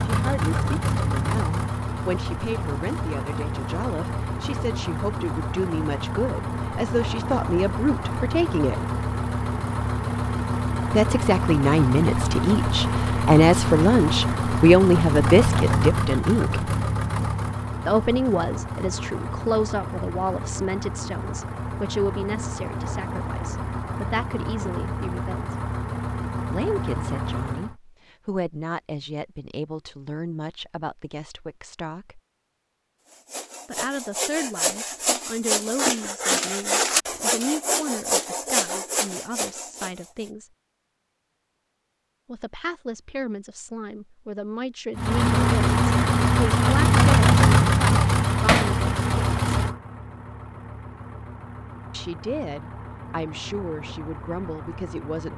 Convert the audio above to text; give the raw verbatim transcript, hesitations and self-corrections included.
She hardly speaks to me now. When she paid her rent the other day to Jolliffe, she said she hoped it would do me much good, as though she thought me a brute for taking it. That's exactly nine minutes to each, and as for lunch, we only have a biscuit dipped in ink. The opening was, it is true, closed up with a wall of cemented stones, which it would be necessary to sacrifice, but that could easily be rebuilt. Lamkin, said Johnny, who had not as yet been able to learn much about the Guestwick stock. But out of the third line, under low eaves and rain, with a new corner of the sky on the other side of things, with the pathless pyramids of slime where the mitred green lives, those black feathers. She did. I'm sure she would grumble because it wasn't